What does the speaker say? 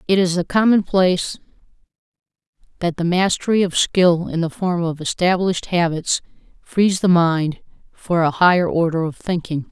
It is a commonplace that the mastery of skill in the form of established habits frees the mind for a higher order of thinking.